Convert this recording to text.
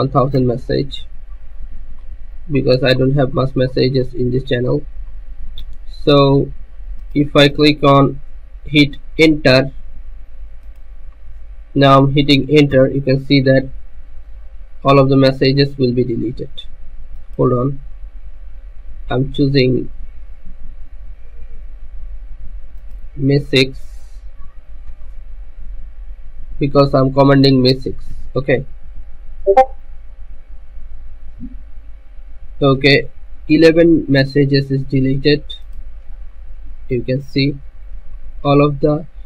1000 message, because I don't have much messages in this channel. So if I click on hit enter, now I'm hitting enter, you can see that all of the messages will be deleted. Hold on, I'm choosing May6 because I'm commanding May6. Okay, 11 messages is deleted. You can see all of the